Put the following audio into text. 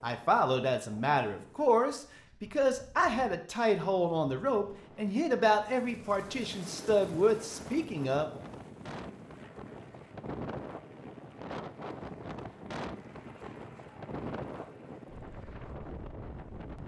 I followed as a matter of course, because I had a tight hold on the rope and hit about every partition stud worth speaking of.